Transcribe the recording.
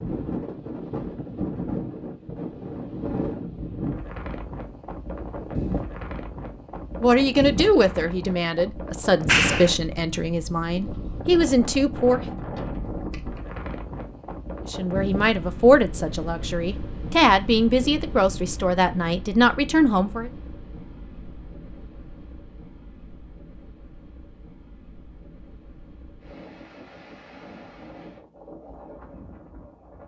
"What are you going to do with her?" he demanded, a sudden suspicion entering his mind. He was in too poor condition where he might have afforded such a luxury. Tad, being busy at the grocery store that night, did not return home for his